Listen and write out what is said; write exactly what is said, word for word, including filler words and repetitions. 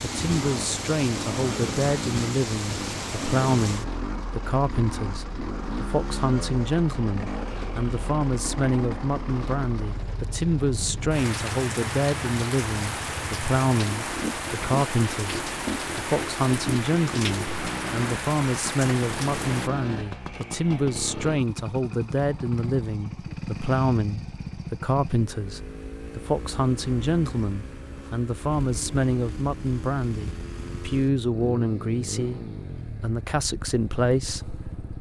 The timbers strain to hold the dead and the living, the ploughmen, the carpenters, the fox-hunting gentlemen, and the farmers smelling of mutton brandy. The timbers strain to hold the dead and the living, the ploughmen, the carpenters, the fox-hunting gentlemen, and the farmers smelling of mutton brandy. The timbers strain to hold the dead and the living, the ploughmen, the carpenters, the fox-hunting gentlemen, and the farmers smelling of mutton brandy. The pews are worn and greasy, and the cassocks in place,